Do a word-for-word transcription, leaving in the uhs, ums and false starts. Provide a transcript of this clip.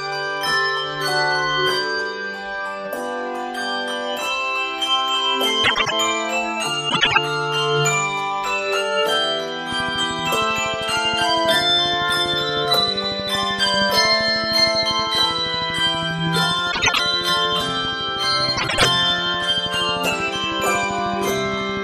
(no speech)